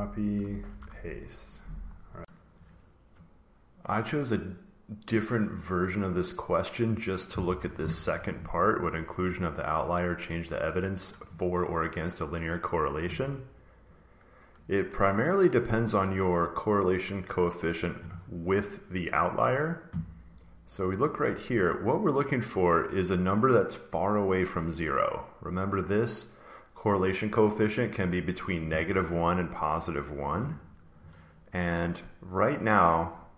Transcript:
Copy, paste. All right. I chose a different version of this question just to look at this second part. Would inclusion of the outlier change the evidence for or against a linear correlation? It primarily depends on your correlation coefficient with the outlier. So we look right here. What we're looking for is a number that's far away from 0. Remember, this correlation coefficient can be between -1 and +1. And right now,